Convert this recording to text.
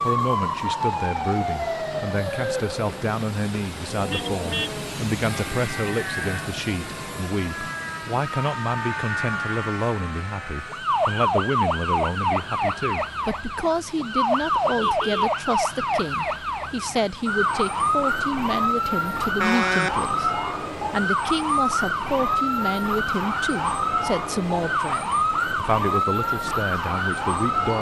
For a moment she stood there brooding, and then cast herself down on her knees beside the form, and began to press her lips against the sheet and weep. Why cannot man be content to live alone and be happy, and let the women live alone and be happy too? But because he did not altogether trust the king, he said he would take 14 men with him to the meeting place. And the king must have 14 men with him too, said Sir Mordred. I found it was the little stair down which the weak daughter